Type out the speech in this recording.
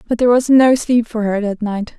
But there was no sleep for her that night.